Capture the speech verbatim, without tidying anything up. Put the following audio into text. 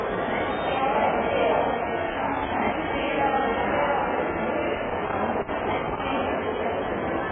(no speech)